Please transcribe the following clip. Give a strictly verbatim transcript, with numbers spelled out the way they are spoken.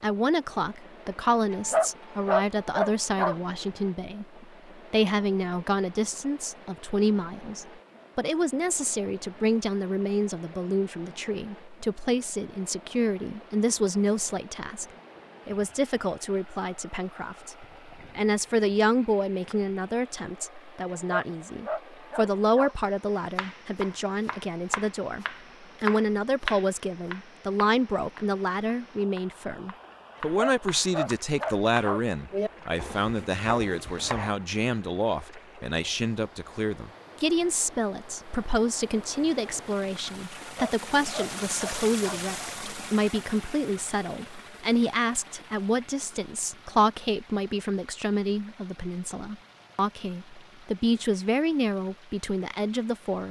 At one o'clock, the colonists arrived at the other side of Washington Bay, they having now gone a distance of twenty miles. But it was necessary to bring down the remains of the balloon from the tree, to place it in security, and this was no slight task. It was difficult to reply to Pencroft. And as for the young boy making another attempt, that was not easy, for the lower part of the ladder had been drawn again into the door, and when another pull was given, the line broke and the ladder remained firm. But when I proceeded to take the ladder in, I found that the halyards were somehow jammed aloft, and I shinned up to clear them. Gideon Spilett proposed to continue the exploration, that the question of the supposed wreck might be completely settled, and he asked at what distance Claw Cape might be from the extremity of the peninsula. Claw Cape. The beach was very narrow between the edge of the forest